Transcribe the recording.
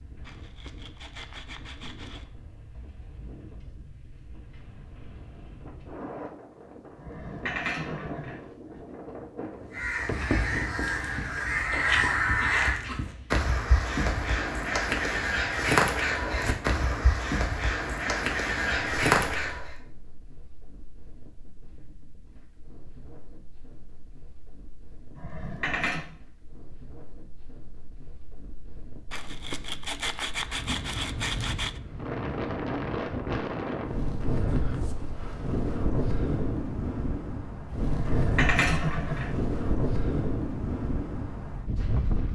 (no speech)